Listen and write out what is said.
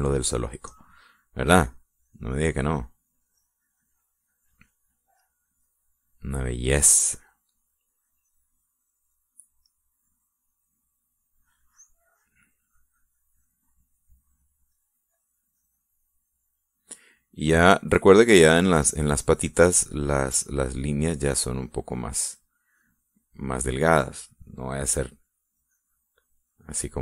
lo del zoológico. ¿Verdad? No me diga que no. Una belleza. Y ya recuerde que ya en las patitas las líneas ya son un poco más delgadas. No vaya a ser así como